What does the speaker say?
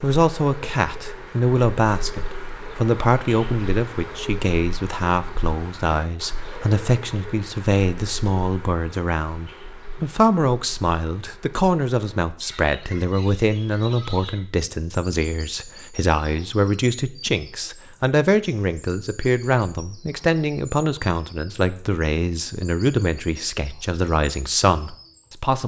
There was also a cat in a willow basket, from the partly open lid of which she gazed with half-closed eyes, and affectionately surveyed the small birds around. When Farmer Oak smiled, the corners of his mouth spread till they were within an unimportant distance of his ears. His eyes were reduced to chinks, and diverging wrinkles appeared round them, extending upon his countenance like the rays in a rudimentary sketch of the rising sun. "It's possible